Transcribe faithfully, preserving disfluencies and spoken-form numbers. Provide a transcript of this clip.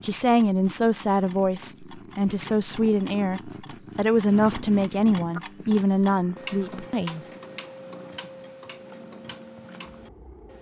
He sang it in so sad a voice, and to so sweet an air, that it was enough to make any one, even a nun, weep.